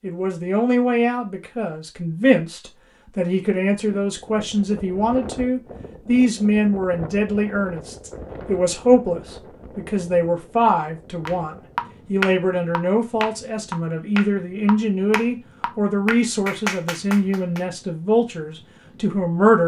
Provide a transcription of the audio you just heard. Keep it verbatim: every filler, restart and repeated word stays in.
It was the only way out because, convinced that he could answer those questions if he wanted to, these men were in deadly earnest. It was hopeless because they were five to one. He labored under no false estimate of either the ingenuity or the resources of this inhuman nest of vultures to whom murder